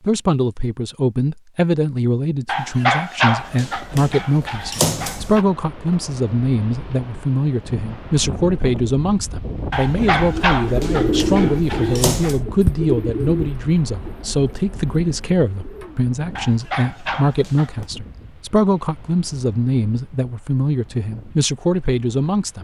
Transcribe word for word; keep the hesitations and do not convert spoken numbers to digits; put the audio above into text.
First bundle of papers opened, evidently related to transactions at Market Milkhouse. Spargo caught glimpses of names that were familiar to him. Mister Quarterpage was amongst them. I may as well tell you that I have a strong belief that he'll reveal a good deal that nobody dreams of, so take the greatest care of them. Transactions at Market Milkhouse. Spargo caught glimpses of names that were familiar to him. Mister Quarterpage was amongst them.